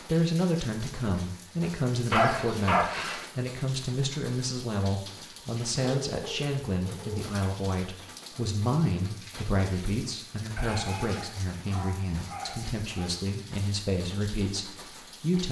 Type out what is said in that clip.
There is another time to come, and it comes in the dark fortnight, and it comes to Mr. and Mrs. Lamel on the sands at Shanklin in the Isle of Wight. Was mine, the bride repeats, and her parasol breaks in her angry hand, contemptuously, in his face, and repeats, You tell